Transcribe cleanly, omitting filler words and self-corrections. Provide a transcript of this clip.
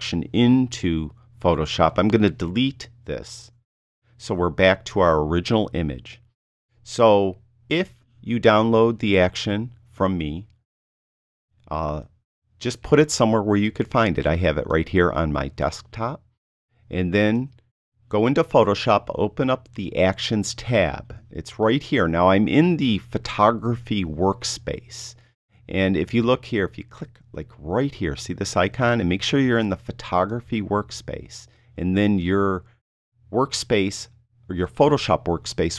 into Photoshop. I'm going to delete this. So we're back to our original image. So if you download the action from me, just put it somewhere where you could find it. I have it right here on my desktop. And then go into Photoshop, open up the Actions tab. It's right here. Now I'm in the photography workspace. And if you look here, if you click like right here, see this icon? And make sure you're in the photography workspace. And then your workspace, or your Photoshop workspace,